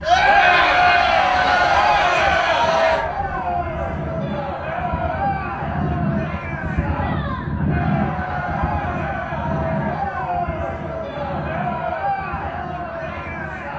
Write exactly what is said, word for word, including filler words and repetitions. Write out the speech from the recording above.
(no speech)